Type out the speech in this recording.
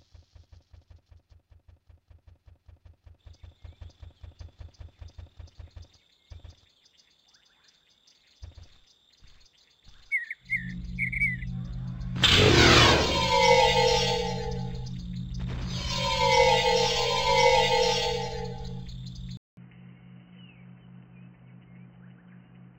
(no speech)